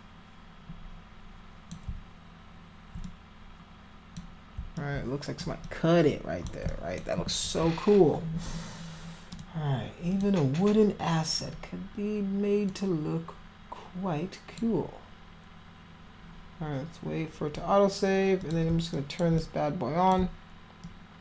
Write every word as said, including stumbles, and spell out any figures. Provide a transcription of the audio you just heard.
All right, looks like somebody cut it right there, right? That looks so cool. All right, even a wooden asset could be made to look quite cool. All right, let's wait for it to autosave, and then I'm just gonna turn this bad boy on.